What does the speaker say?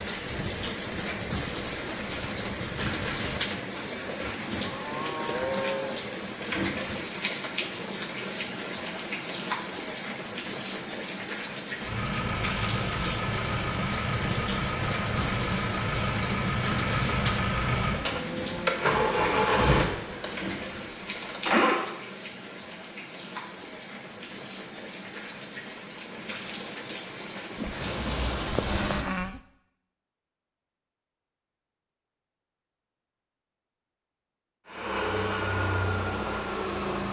(no speech)